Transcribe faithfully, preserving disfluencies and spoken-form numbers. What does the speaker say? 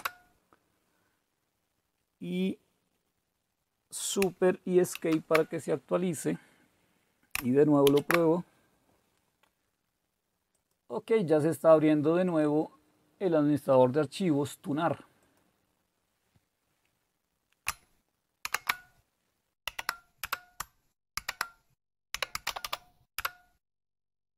y Super y Escape para que se actualice. Y de nuevo lo pruebo. Ok, ya se está abriendo de nuevo el administrador de archivos Tunar.